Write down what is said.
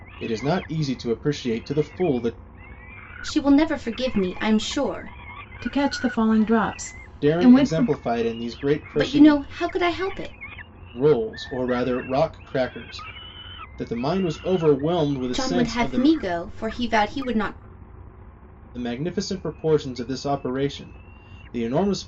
It is not easy to appreciate to the full the... She will never forgive me, I'm sure. To catch the falling drops. Daring exemplified in these great crushing... But you know, how could I help it? Rolls, or rather rock crackers. That the mind was overwhelmed with a sense of... John would have me go, for he vowed he would not... The magnificent proportions of this operation, the enormous